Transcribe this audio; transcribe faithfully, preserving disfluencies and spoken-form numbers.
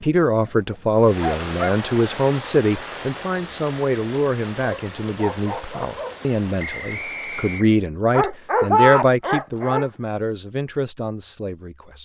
Peter offered to follow the young man to his home city and find some way to lure him back into McGivney's power. And mentally could read and write, and thereby keep the run of matters of interest on the slavery question.